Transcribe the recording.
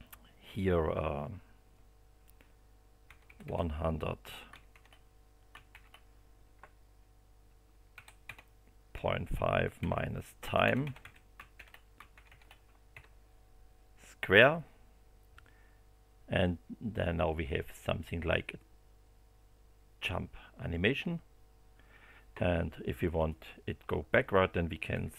here 100.5 minus time square, and then now we have something like a jump animation. And if we want it go backward, then we can